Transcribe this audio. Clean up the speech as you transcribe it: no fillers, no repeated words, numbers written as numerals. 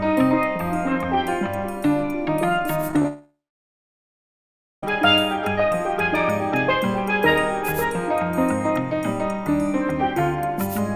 (no speech)